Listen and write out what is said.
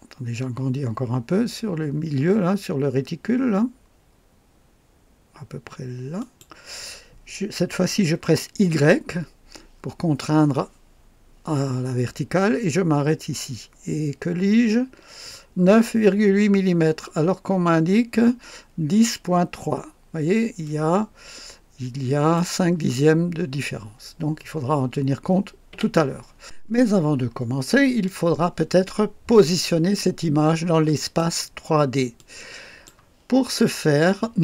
Attendez, j'agrandis encore un peu sur le milieu, là, sur le réticule, là. À peu près là. Cette fois-ci, je presse Y pour contraindre à la verticale et je m'arrête ici. Et que lis-je? 9,8 mm, alors qu'on m'indique 10,3. Vous voyez, il y a 5 dixièmes de différence. Donc, il faudra en tenir compte tout à l'heure. Mais avant de commencer, il faudra peut-être positionner cette image dans l'espace 3D. Pour ce faire,